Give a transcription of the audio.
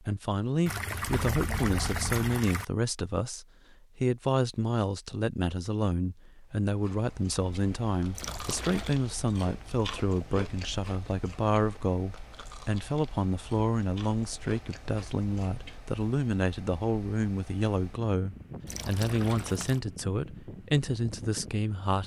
And finally, with the hopefulness of so many of the rest of us, he advised Miles to let matters alone, and they would right themselves in time. A straight beam of sunlight fell through a broken shutter like a bar of gold, and fell upon the floor in a long streak of dazzling light that illuminated the whole room with a yellow glow, and having once assented to it, entered into the scheme heart